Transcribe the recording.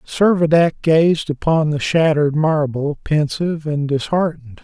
Servadac gazed upon the shattered marble, pensive and disheartened.